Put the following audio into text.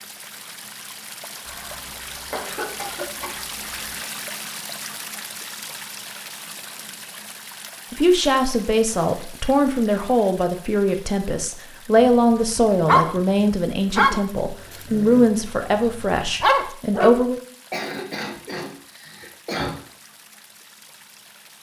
A few shafts of basalt, torn from their hold by the fury of tempests, lay along the soil like remains of an ancient temple, in ruins forever fresh, and over